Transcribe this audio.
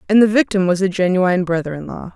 and the victim was a genuine brother-in-law.